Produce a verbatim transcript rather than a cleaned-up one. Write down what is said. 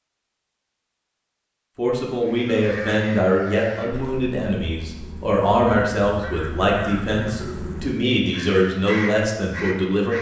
Forcible we may offend our yet unwounded enemies, or arm ourselves with like defense, to me these herbs no less than for delivering